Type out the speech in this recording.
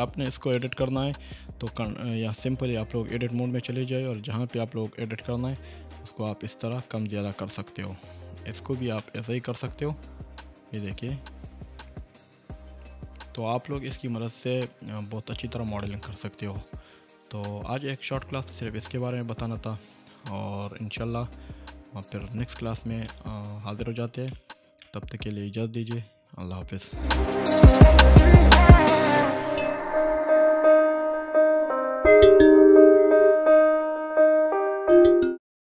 आपने इसको एडिट करना है तो यहाँ सिंपली आप लोग एडिट मोड में चले जाए और जहाँ पे आप लोग एडिट करना है उसको आप इस तरह कम ज़्यादा कर सकते हो। इसको भी आप ऐसा ही कर सकते हो, ये देखिए। तो आप लोग इसकी मदद से बहुत अच्छी तरह मॉडलिंग कर सकते हो। तो आज एक शॉर्ट क्लास सिर्फ इसके बारे में बताना था और इंशाल्लाह फिर नेक्स्ट क्लास में हाजिर हो जाते हैं। तब तक के लिए इजाज़त दीजिए। अल्लाह हाफ़िज़।